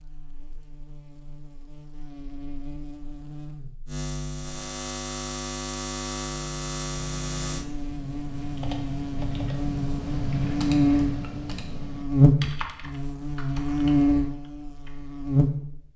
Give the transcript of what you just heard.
(no speech)